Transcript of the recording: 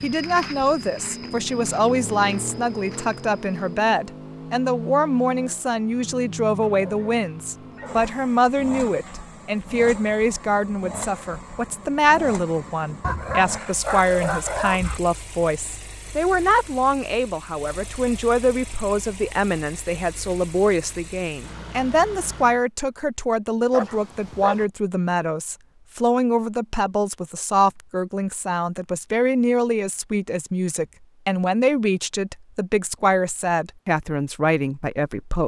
He did not know this, for she was always lying snugly tucked up in her bed, and the warm morning sun usually drove away the winds. But her mother knew it, and feared Mary's garden would suffer. "What's the matter, little one?" asked the squire in his kind, bluff voice. They were not long able, however, to enjoy the repose of the eminence they had so laboriously gained. And then the squire took her toward the little brook that wandered through the meadows, flowing over the pebbles with a soft, gurgling sound that was very nearly as sweet as music. And when they reached it, the big squire said, "Catherine's writing by every post."